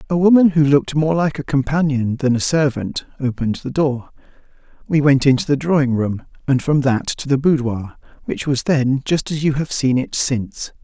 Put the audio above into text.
A woman who looked more like a companion than a servant opened the door. We went into the drawing room, and from that to the boudoir, which was then just as you have seen it since.